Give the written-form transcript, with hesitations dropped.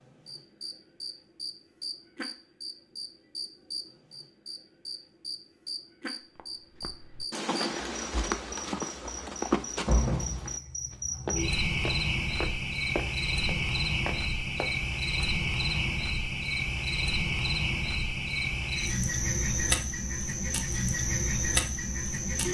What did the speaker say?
(no speech)